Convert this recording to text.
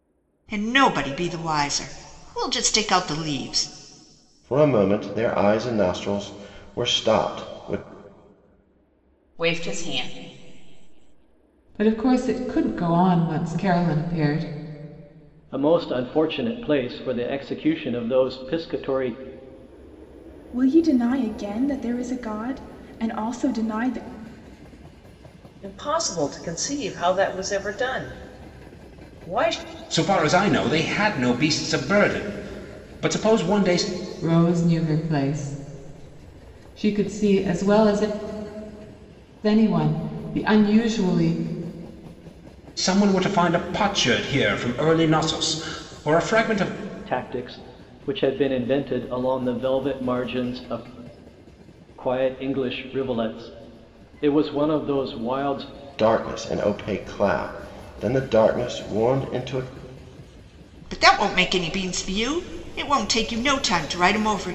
and nobody be the wiser. We'll just take out the leaves." For a moment their eyes and nostrils were stopped. Waved his hand. But of course it couldn't go on once Carolyn appeared. A most unfortunate place for the execution of those piscatory. Will you deny again that there is a God, and also deny that? Impossible to conceive how that was ever done. Why? So far as I know, they had no beasts of burden. But suppose one day... Rose knew her place. She could see as well as anyone the unusually... Someone were to find a potsherd here from early Knossos, or a fragment of... tactics which had been invented along the velvet margins of quiet English rivulets. It was one of those wild... darkness and opaque cloud. Then the darkness warmed into a... But that won't make any beans for you. It won't take you no time to write 'em over